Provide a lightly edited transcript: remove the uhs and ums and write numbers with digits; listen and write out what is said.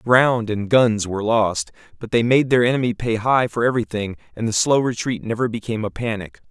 Round and guns were lost, but they made their enemy pay high for everything, and the slow retreat never became a panic.